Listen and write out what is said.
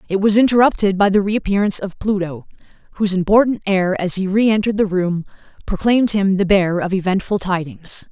It was interrupted by the reappearance of Pluto, whose important air as he re-entered the room proclaimed him the bearer of eventful tidings.